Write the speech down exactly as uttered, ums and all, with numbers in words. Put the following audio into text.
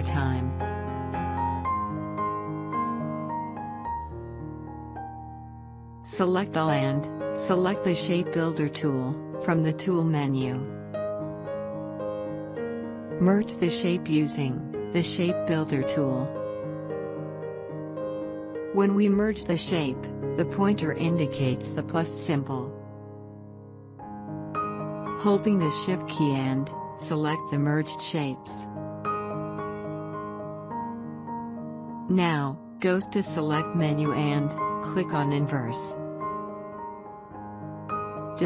Time. Select the land, select the Shape Builder tool, from the Tool menu. Merge the shape using the Shape Builder tool. When we merge the shape, the pointer indicates the plus symbol. Holding the Shift key and select the merged shapes. Now, go to Select menu and click on Inverse.